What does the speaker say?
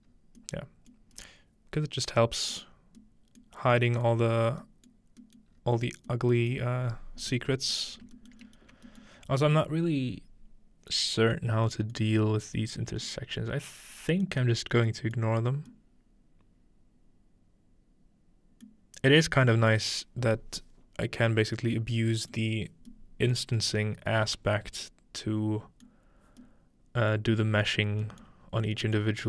Yeah, because it just helps hiding all the ugly secrets. Also, I'm not really certain how to deal with these intersections. I think I'm just going to ignore them. It is kind of nice that I can basically abuse the instancing aspect to do the meshing on each individual